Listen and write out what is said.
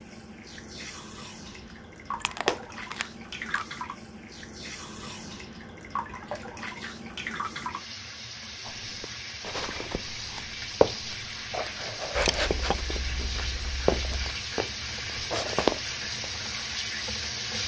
(no speech)